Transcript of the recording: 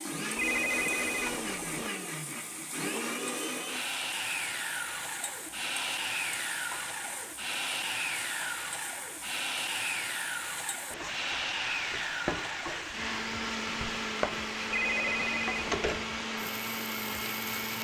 (no speech)